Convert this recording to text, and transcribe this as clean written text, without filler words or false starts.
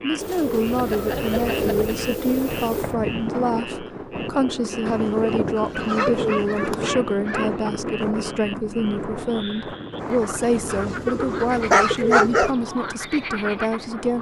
Miss Noble nodded at the nephew with a subdued, half-frightened laugh, conscious of having already dropped an additional lump of sugar into her basket on the strength of the new preferment. "You'll say so, but a good while ago she made me promise not to speak to her about it again.